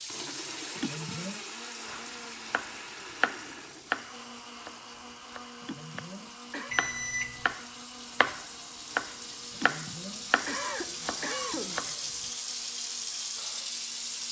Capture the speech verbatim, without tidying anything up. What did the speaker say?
(no speech)